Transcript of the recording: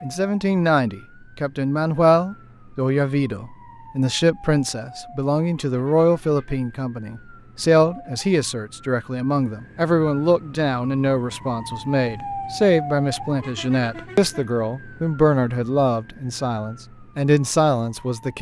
In 1790, Captain Manuel de Ollavido, in the ship Princess, belonging to the Royal Philippine Company, sailed, as he asserts, directly among them. Everyone looked down and no response was made, save by Miss Plantagenet, kissed the girl, whom Bernard had loved, in silence, and in silence was the